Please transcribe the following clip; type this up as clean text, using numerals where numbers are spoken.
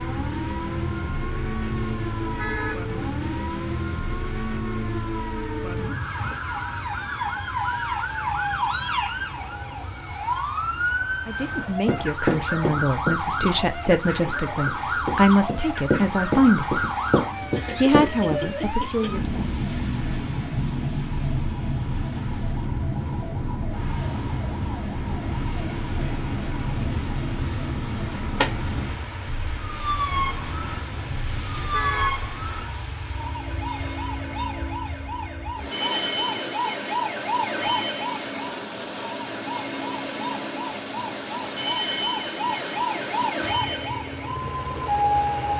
"I didn't make your country, my lord," Mrs. Touchett said majestically. "I must take it as I find it." He had, however, a peculiar temper.